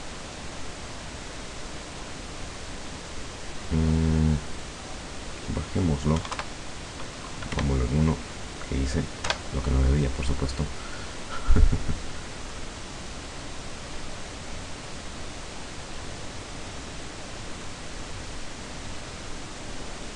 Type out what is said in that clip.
Bajémoslo. Vamos al 1 que hice, lo que no debía, por supuesto.